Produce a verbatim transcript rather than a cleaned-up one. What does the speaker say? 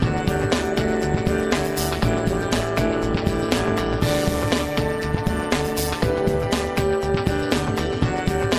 (no speech)